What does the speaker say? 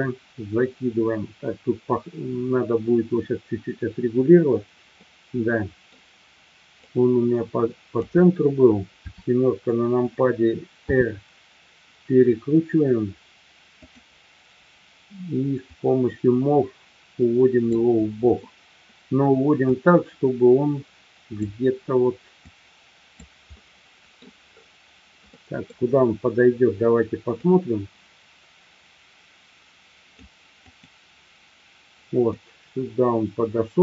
Закидываем. Так, тут надо будет его сейчас чуть-чуть отрегулировать. Да. Он у меня по центру был. Семерка на нампаде R. Перекручиваем. И с помощью MOV уводим его в бок. Но уводим так, чтобы он где-то вот... Так, куда он подойдет, давайте посмотрим. Вот, сюда он подошел.